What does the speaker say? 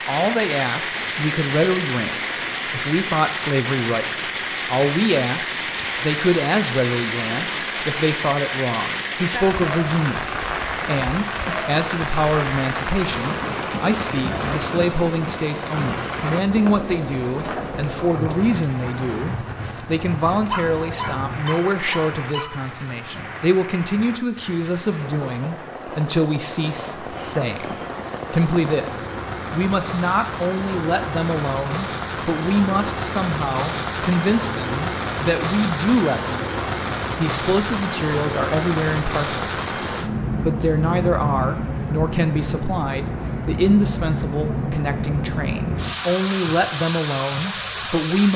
All they asked, we could readily grant, if we thought slavery right. All we asked, they could as readily grant, if they thought it wrong. He spoke of Virginia. And, as to the power of emancipation, I speak of the slaveholding states only, commanding what they do, and for the reason they do, they can voluntarily stop nowhere short of this consummation. They will continue to accuse us of doing until we cease saying. Simply this: we must not only let them alone, but we must somehow convince them that we do let them. The explosive materials are everywhere in parcels, but there neither are, nor can be supplied, the indispensable connecting trains. Only let them alone, but we